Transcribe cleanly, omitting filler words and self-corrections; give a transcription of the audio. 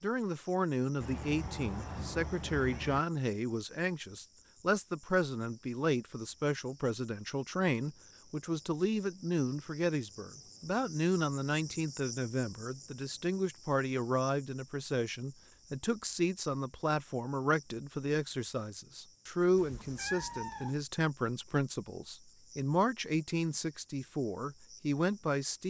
During the forenoon of the 18th, Secretary John Hay was anxious lest the President be late for the special presidential train, which was to leave at noon for Gettysburg. About noon on the 19th of November, the distinguished party arrived in a procession and took seats on the platform erected for the exercises. True and consistent in his temperance principles, in March, 1864, he went by steam